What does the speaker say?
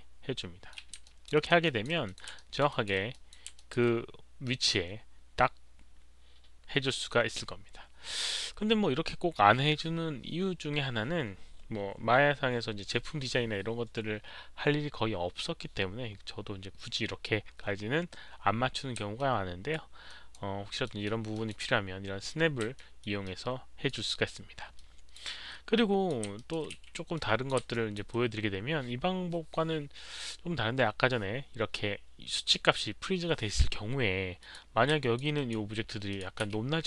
해줍니다. 이렇게 하게 되면 정확하게 그 위치에 딱 해줄 수가 있을 겁니다. 근데 뭐 이렇게 꼭 안 해주는 이유 중에 하나는 뭐 마야상에서 이제 제품 디자인이나 이런 것들을 할 일이 거의 없었기 때문에 저도 이제 굳이 이렇게까지는 안 맞추는 경우가 많은데요. 혹시라도 이런 부분이 필요하면 이런 스냅을 이용해서 해줄 수가 있습니다. 그리고 또 조금 다른 것들을 이제 보여드리게 되면 이 방법과는 좀 다른데, 아까 전에 이렇게 수치값이 프리즈가 돼 있을 경우에 만약 여기는 이 오브젝트들이 약간 높낮이